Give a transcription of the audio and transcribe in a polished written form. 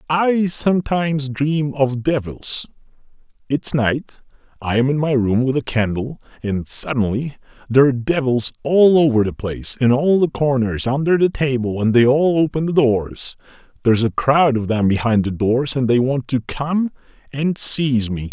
I sometimes dream of devils. It's night, I am in my room with a candle, and suddenly there are devils all over the place, in all the corners, under the table, and they all open the doors. There's a crowd of them behind the doors, and they want to come and seize me.